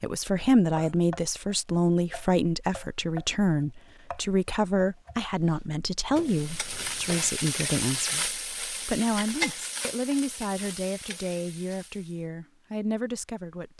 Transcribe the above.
It was for him that I had made this first lonely, frightened effort to return, to recover. I had not meant to tell you, Teresa eagerly answered. But now I must. Yet living beside her day after day, year after year, I had never discovered what